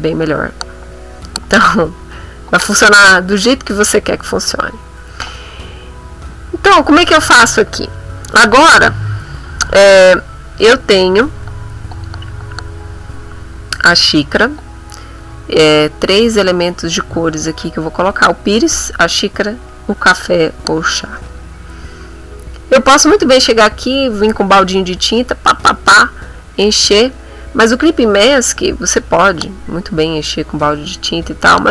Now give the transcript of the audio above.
bem melhor. Então, vai funcionar do jeito que você quer que funcione. Então, como é que eu faço aqui? Agora, eu tenho a xícara, 3 elementos de cores aqui que eu vou colocar: o pires, a xícara, o café ou o chá. Eu posso muito bem chegar aqui, vir com um baldinho de tinta, encher. Mas o Clip Mask, você pode muito bem encher com balde de tinta e tal,